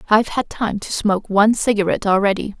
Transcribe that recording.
I've had time to smoke 1 cigarette already.